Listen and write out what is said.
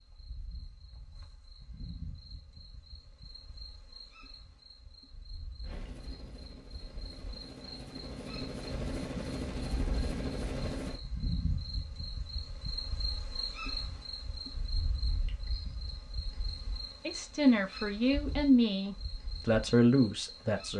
Nice dinner for you and me. Let her loose, that's her